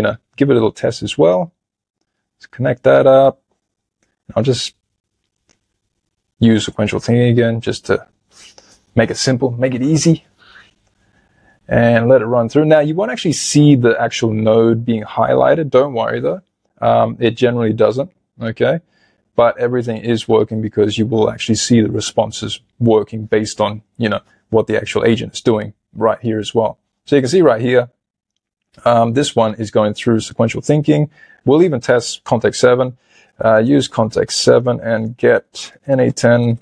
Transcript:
gonna give it a little test as well. Let's connect that up. I'll just use sequential thing again just to make it simple, make it easy, and let it run through. Now you won't actually see the actual node being highlighted. Don't worry though. It generally doesn't, okay? But everything is working because you will actually see the responses working based on, you know, what the actual agent is doing right here as well. So you can see right here, this one is going through sequential thinking. We'll even test context 7. Use context 7 and get NA10